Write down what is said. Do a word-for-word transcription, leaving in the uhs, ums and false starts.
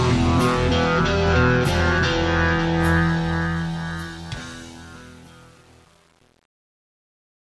(no speech)